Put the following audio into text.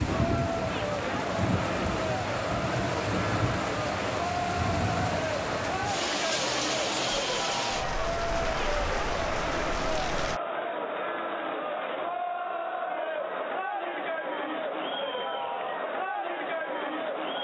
(no speech)